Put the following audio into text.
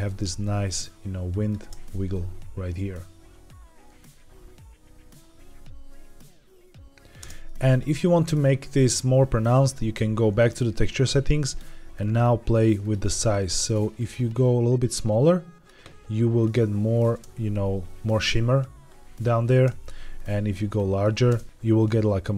have this nice, you know, wind wiggle right here. And if you want to make this more pronounced, you can go back to the texture settings and now play with the size. So if you go a little bit smaller, you will get more, you know, more shimmer down there. And if you go larger, you will get like a